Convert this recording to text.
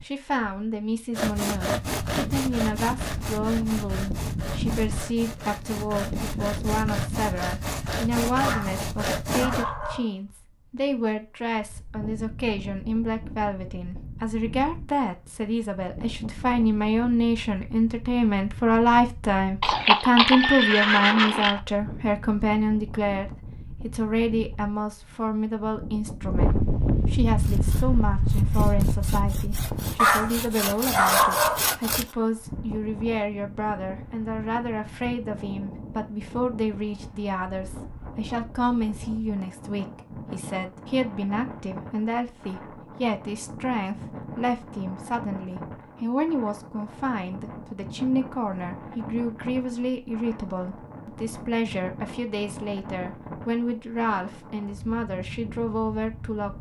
She found that Mrs. Molyneux sitting in a vast drawing-room she perceived afterward it was one of several, in a wilderness of faded chintz. They were dressed on this occasion in black velveteen. "As regards that," said Isabel, "I should find in my own nation entertainment for a lifetime." "You can't improve your mind, Miss Archer," her companion declared. "It's already a most formidable instrument." "She has lived so much in foreign society." She told Isabel all about it. "I suppose you revere your brother, and are rather afraid of him." But before they reached the others, "I shall come and see you next week," he said. He had been active and healthy, yet his strength left him suddenly, and when he was confined to the chimney corner, he grew grievously irritable. Displeasure a few days later, when with Ralph and his mother she drove over to Loch